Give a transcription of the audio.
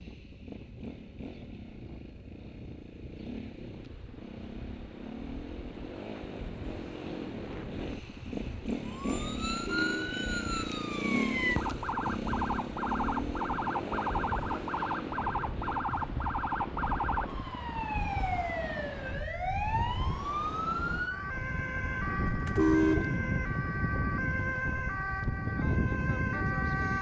(no speech)